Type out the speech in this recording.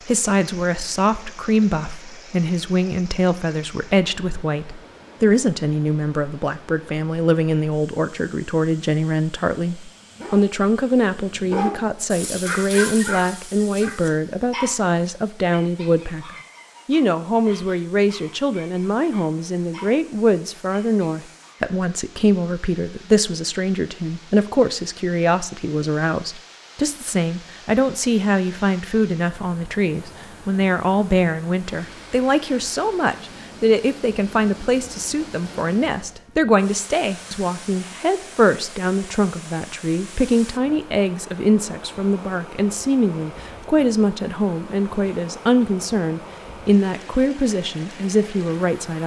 His sides were a soft cream buff, and his wing and tail feathers were edged with white. "There isn't any new member of the blackbird family living in the old orchard," retorted Jenny Wren tartly. On the trunk of an apple tree he caught sight of a gray and black and white bird about the size of Downy the woodpecker. "You know home is where you raise your children, and my home is in the great woods farther north." At once it came over Peter that this was a stranger to him, and of course his curiosity was aroused. "Just the same, I don't see how you find food enough on the trees when they are all bare in winter. They like here so much that if they can find a place to suit them for a nest, they're going to stay." He was walking head first down the trunk of that tree, picking tiny eggs of insects from the bark, and seemingly quite as much at home and quite as unconcerned in that queer position as if he were right side up.